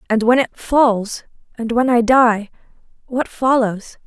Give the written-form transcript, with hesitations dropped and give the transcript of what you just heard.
And when it falls, and when I die, what follows?